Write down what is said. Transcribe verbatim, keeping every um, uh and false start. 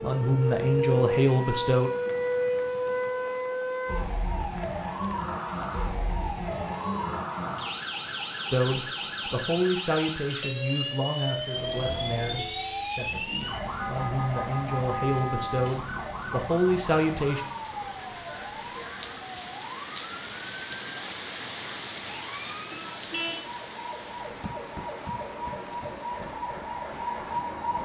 on whom the angel hail bestowed. Though the holy salutation used long after the Blessed Mary, Shepherd, on whom the angel hail bestowed, the holy salutation